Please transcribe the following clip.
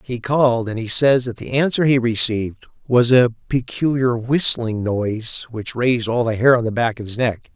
He called, and he says that the answer he received was a peculiar whistling noise which raised all the hair on the back of his neck.